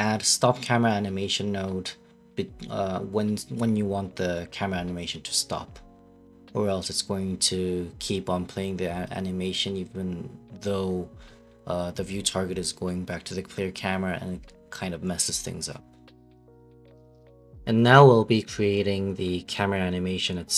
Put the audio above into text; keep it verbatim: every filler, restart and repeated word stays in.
add stop camera animation node uh, when when you want the camera animation to stop, or else it's going to keep on playing the animation even though uh, the view target is going back to the clear camera, and it kind of messes things up. And now we'll be creating the camera animation itself.